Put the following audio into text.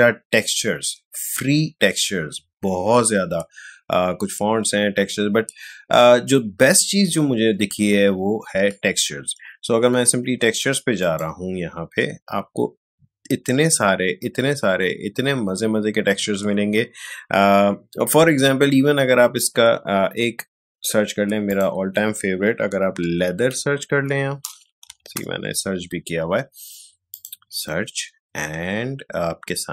Textures, free textures बहुत ज्यादा, कुछ फॉन्ट्स हैं, टेक्सचर्स, बट जो बेस्ट चीज जो मुझे दिखी है वो है टेक्सचर्स। सो अगर मैं सिंपली टेक्सचर्स पे जा रहा हूँ, यहाँ पे आपको इतने सारे मजे के टेक्सचर्स मिलेंगे। फॉर एग्जांपल इवन अगर आप इसका एक सर्च कर लें, मेरा ऑल टाइम फेवरेट, अगर आप लेदर सर्च कर लें, आप मैंने सर्च भी किया हुआ है, सर्च एंड आपके साथ